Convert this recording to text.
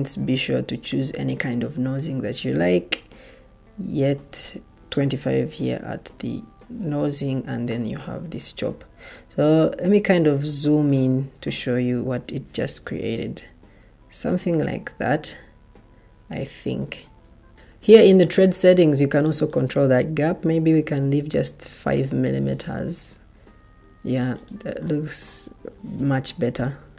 Be sure to choose any kind of nosing that you like. Yet 25 here at the nosing, and then you have this chop. So let me kind of zoom in to show you what it just created. Something like that, I think. Here in the thread settings, you can also control that gap. Maybe we can leave just 5 millimeters. Yeah, that looks much better.